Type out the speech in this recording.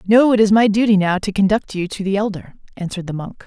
"No, it is my duty now to conduct you to the elder," answered the monk.